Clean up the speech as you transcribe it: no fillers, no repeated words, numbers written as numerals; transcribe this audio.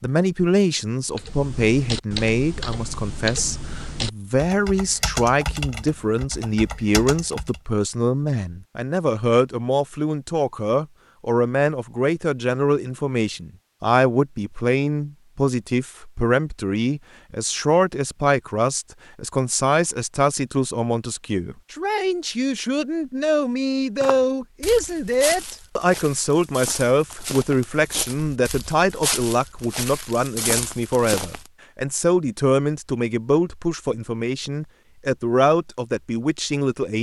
The manipulations of Pompey had made, I must confess, a very striking difference in the appearance of the personal man. I never heard a more fluent talker or a man of greater general information. I would be plain, positive, peremptory, as short as pie crust, as concise as Tacitus or Montesquieu. Strange you shouldn't know me, though, isn't it? I consoled myself with the reflection that the tide of ill luck would not run against me forever, and so determined to make a bold push for information at the rout of that bewitching little